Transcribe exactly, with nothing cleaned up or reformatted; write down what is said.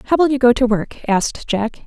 "How will you go to work?" asked Jack.